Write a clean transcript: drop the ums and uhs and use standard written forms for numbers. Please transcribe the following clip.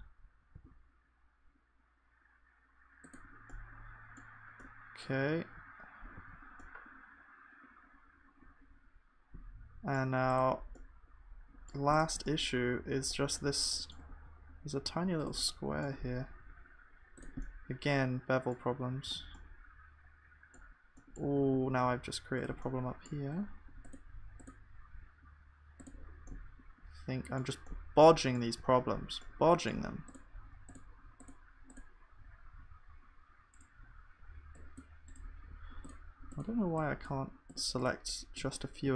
Okay. And now, last issue is just this. There's a tiny little square here. Again, bevel problems. Oh, now I've just created a problem up here. I think I'm just bodging these problems. Bodging them. I don't know why I can't select just a few